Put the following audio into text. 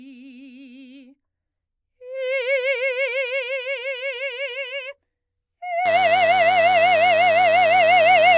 (no speech)